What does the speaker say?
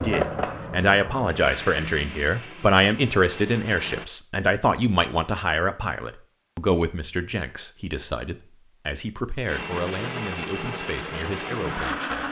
did. And I apologize for entering here, but I am interested in airships, and I thought you might want to hire a pilot. We'll go with Mr. Jenks, he decided, as he prepared for a landing in the open space near his aeroplane shed.